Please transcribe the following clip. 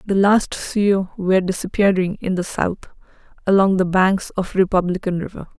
The last few were disappearing in the south, along the banks of Republican River.